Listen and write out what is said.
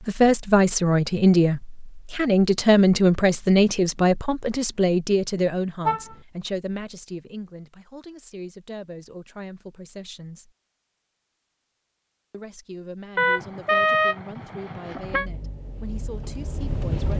the first viceroy to India. Canning determined to impress the natives by a pomp and display dear to their own hearts and show the majesty of England by holding a series of durbos or triumphal processions. The rescue of a man who was on the verge of being run through by a bayonet when he saw two sepoys running